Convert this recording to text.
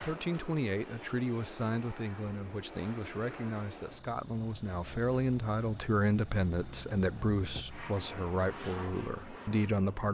1328 a treaty was signed with England in which the English recognized that Scotland was now fairly entitled to her independence and that Bruce was her rightful ruler. Indeed, on the part